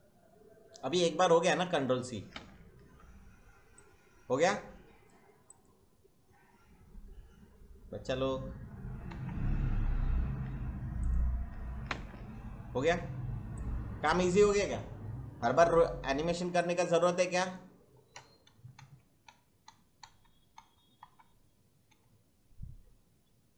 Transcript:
अभी एक बार हो गया ना, कंट्रोल सी हो गया। बच्चा लोग हो गया, काम इजी हो गया क्या? हर बार एनिमेशन करने का जरूरत है क्या?